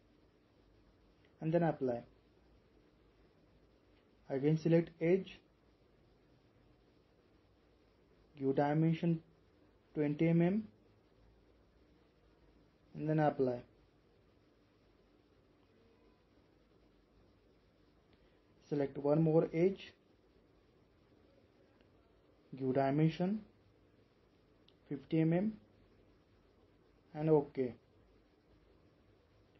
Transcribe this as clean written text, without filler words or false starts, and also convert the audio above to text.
and then apply. Again select edge, give dimension 20 mm and then apply. Select one more edge, give dimension 50 mm and OK.